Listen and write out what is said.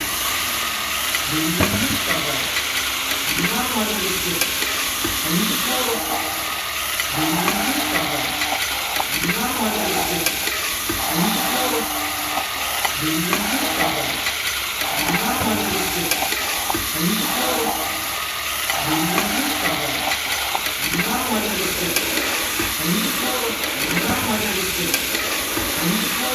(no speech)